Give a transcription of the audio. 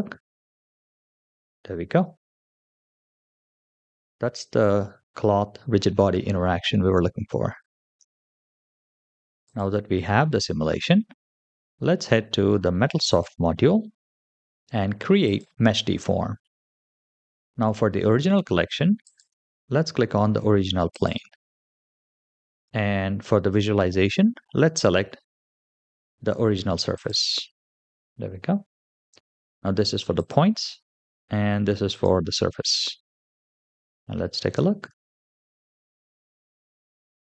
There we go. That's the cloth rigid body interaction we were looking for. Now that we have the simulation, let's head to the MetalSoft module and create Mesh Deform. Now for the original collection, let's click on the original plane. And for the visualization, let's select the original surface. There we go. Now this is for the points, and this is for the surface. And let's take a look.